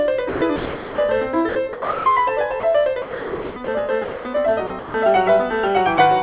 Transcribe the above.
(no speech)